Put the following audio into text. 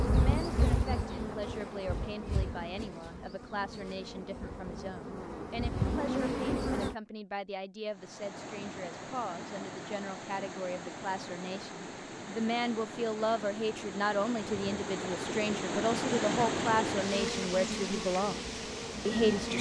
Command can affect him pleasurably or painfully by anyone of a class or nation different from his own. And if pleasure or pain has been accompanied by the idea of the said stranger as cause under the general category of the class or nation, the man will feel love or hatred not only to the individual stranger, but also to the whole class or nation whereto he belongs. The hate is